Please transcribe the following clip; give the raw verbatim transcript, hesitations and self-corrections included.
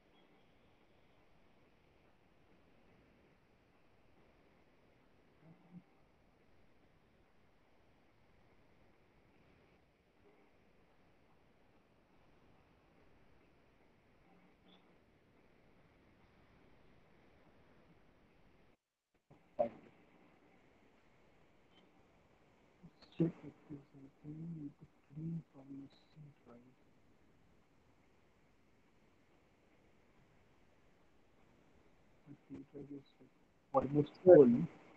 Check if there's anything between from the seat, right? Okay, it is almost full.